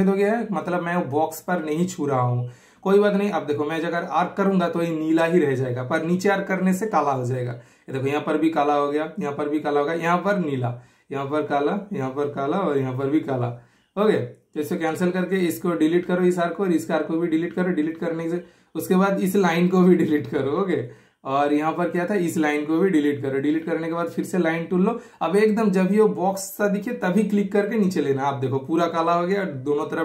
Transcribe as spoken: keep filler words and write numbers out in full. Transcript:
हो गया है, मतलब मैं बॉक्स पर नहीं छू रहा हूं। कोई बात नहीं, अब देखो मैं अगर आर्क करूंगा तो ये नीला ही रह जाएगा, पर नीचे आर्क करने से काला हो जाएगा। ये देखो यहाँ पर भी काला हो गया, यहाँ पर भी काला होगा, यहाँ पर नीला, यहाँ पर काला, यहाँ पर काला और यहाँ पर भी काला हो गया। तो इसको कैंसिल करके इसको डिलीट करो, इस आर्क को, और इसका आर्क को भी डिलीट करो। डिलीट करने से उसके बाद इस लाइन को भी डिलीट करो। ओके, और यहाँ पर क्या था, इस लाइन को भी डिलीट करो। डिलीट करने के बाद फिर से लाइन टूल लो। अब एकदम जब ये बॉक्स सा दिखे तभी क्लिक करके नीचे लेना। आप देखो पूरा काला हो गया, दोनों तरफ